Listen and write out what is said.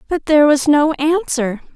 But there was no answer.